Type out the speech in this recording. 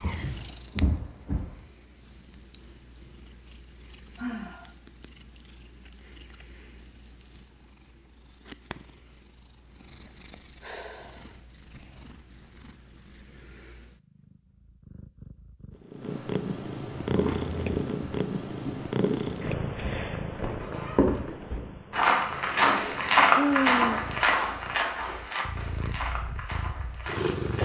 (no speech)